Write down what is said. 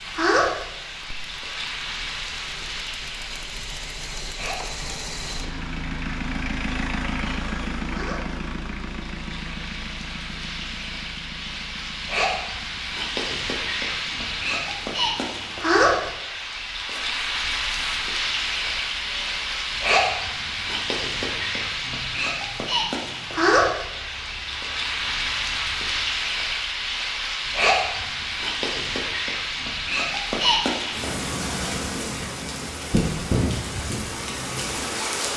(no speech)